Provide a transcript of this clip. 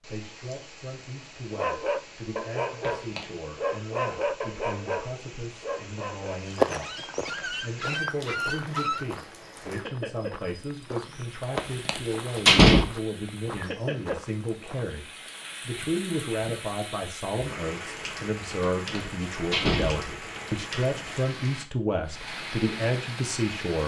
They stretched from east to west to the edge of the seashore and left between the precipice and the moraine rock. An interval of 300 feet, which in some places was contracted to a road capable of admitting only a single carriage. The treaty was ratified by solemn oaths and observed with mutual fidelity. They stretched from east to west to the edge of the seashore